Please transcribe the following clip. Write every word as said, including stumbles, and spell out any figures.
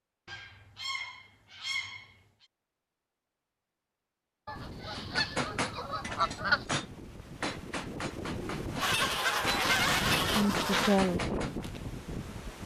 Hospitality.